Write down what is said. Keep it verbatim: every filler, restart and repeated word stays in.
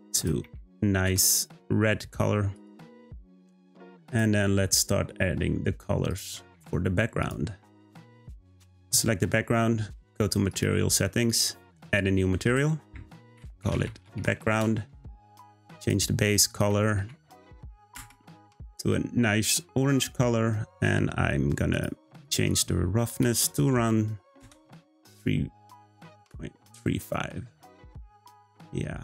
to nice red color. And then let's start adding the colors for the background. Select the background, go to material settings, add a new material, call it background, change the base color to a nice orange color, and I'm gonna change the roughness to around three point three five. Yeah.